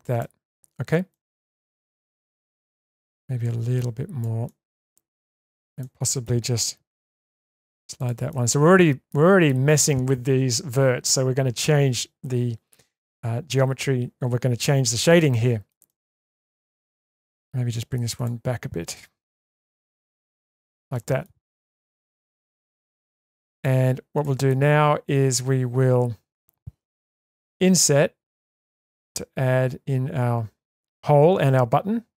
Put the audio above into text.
that. Okay. Maybe a little bit more, and possibly just slide that one. So we're already messing with these verts. So we're going to change the geometry, or we're going to change the shading here. Maybe just bring this one back a bit, like that. And what we'll do now is we will inset to add in our hole and our button.